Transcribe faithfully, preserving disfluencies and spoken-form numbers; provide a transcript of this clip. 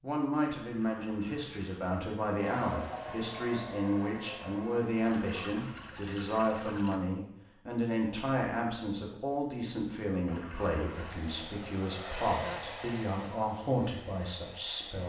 One might have imagined histories about her by the hour, histories in which unworthy ambition, the desire for money, and an entire absence of all decent feeling would play a conspicuous part. The young are haunted by such spells.